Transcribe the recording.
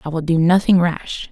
I will do nothing rash.